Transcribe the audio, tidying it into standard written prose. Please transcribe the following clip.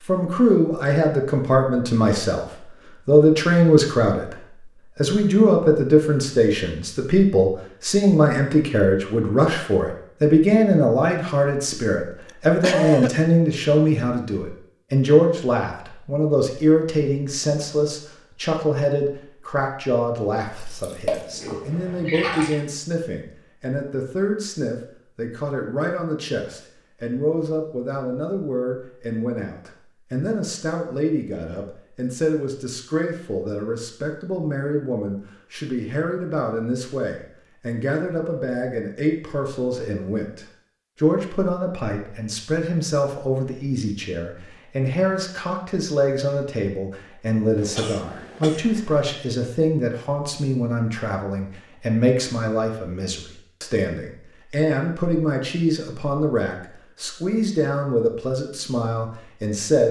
From crew, I had the compartment to myself, though the train was crowded. As we drew up at the different stations, the people, seeing my empty carriage, would rush for it. They began in a light-hearted spirit, evidently intending to show me how to do it. And George laughed, one of those irritating, senseless, chuckle-headed, crack-jawed laughs of his. And then they both began sniffing, and at the third sniff, they caught it right on the chest, and rose up without another word and went out. And then a stout lady got up and said it was disgraceful that a respectable married woman should be harried about in this way, and gathered up a bag and 8 parcels and went. George put on a pipe and spread himself over the easy chair, and Harris cocked his legs on the table and lit a cigar. My toothbrush is a thing that haunts me when I'm traveling and makes my life a misery. Standing, and putting my cheese upon the rack, squeezed down with a pleasant smile and said,